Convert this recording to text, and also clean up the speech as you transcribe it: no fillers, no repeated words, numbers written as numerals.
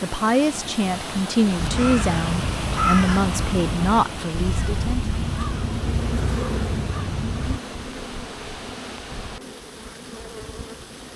The pious chant continued to resound, and the monks paid not the least attention.